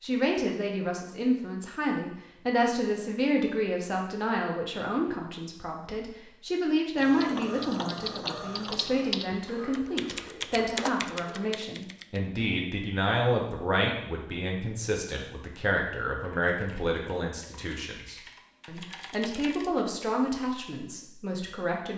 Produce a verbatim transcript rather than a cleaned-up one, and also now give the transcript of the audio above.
She rated Lady Russell's influence highly, and as to the severe degree of self denial which her own conscience prompted, she believed there might be little more difficulty in persuading them to a complete than to half a reformation. Indeed, the denial of the right would be inconsistent with the character of American political institutions. And capable of strong attachments, most correct and